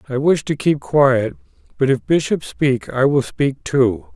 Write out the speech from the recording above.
I wish to keep quiet, but if bishops speak, I will speak too.